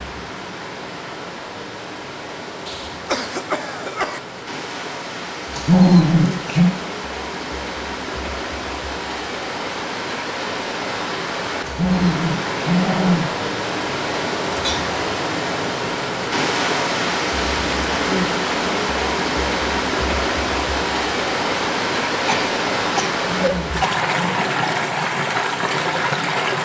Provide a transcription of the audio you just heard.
(no speech)